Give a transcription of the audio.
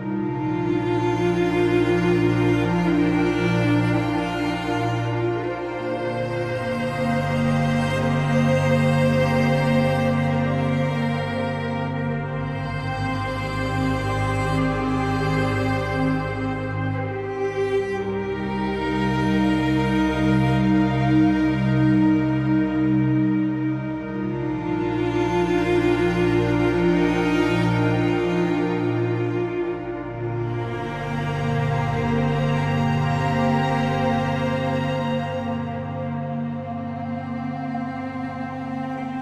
(no speech)